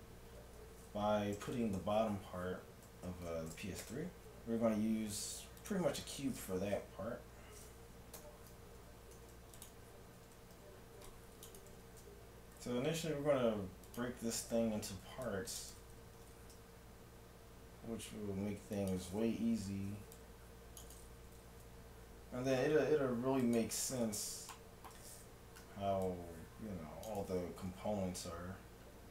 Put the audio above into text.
by putting the bottom part of the PS3. We're going to use pretty much a cube for that part. So initially we're going to break this thing into parts, which will make things way easy. And then it'll really make sense how, you know, all the components are